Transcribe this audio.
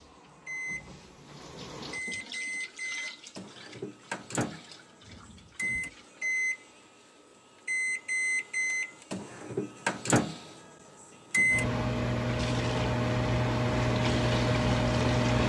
(no speech)